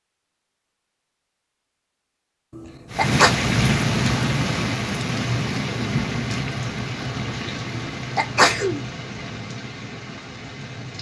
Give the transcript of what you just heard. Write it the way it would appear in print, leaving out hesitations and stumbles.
(no speech)